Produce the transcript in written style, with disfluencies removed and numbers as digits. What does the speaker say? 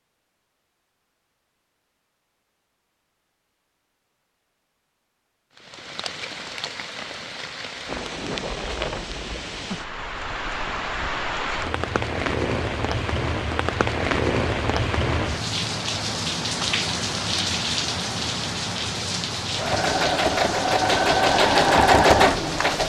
(no speech)